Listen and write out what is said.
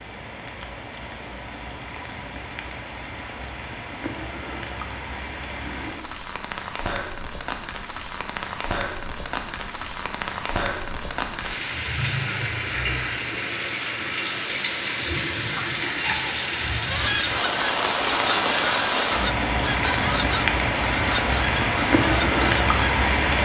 (no speech)